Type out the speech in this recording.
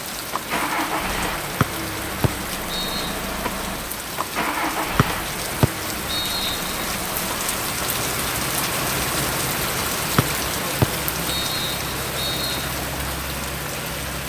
(no speech)